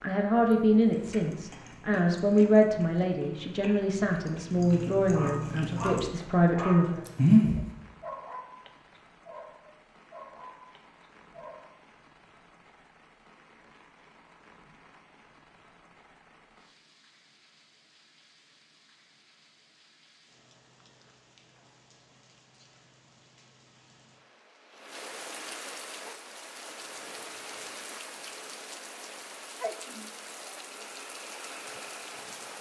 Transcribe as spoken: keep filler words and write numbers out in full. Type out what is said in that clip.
I had hardly been in it since, as, when we read to my lady, she generally sat in the small drawing room out of which this private room of hers. Mm.